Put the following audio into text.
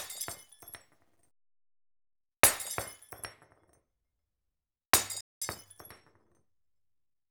(no speech)